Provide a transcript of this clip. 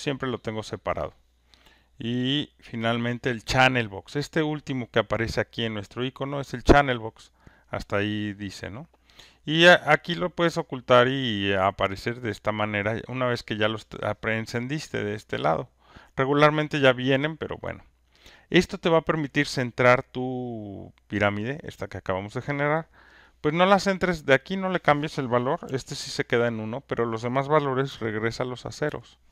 siempre lo tengo separado. Y finalmente el channel box. Este último que aparece aquí en nuestro icono es el channel box. Hasta ahí dice, ¿no? Y aquí lo puedes ocultar y aparecer de esta manera una vez que ya los encendiste de este lado. Regularmente ya vienen, pero bueno. Esto te va a permitir centrar tu pirámide, esta que acabamos de generar. Pues no la centres, de aquí no le cambies el valor. Este sí se queda en 1, pero los demás valores regrésalos a ceros.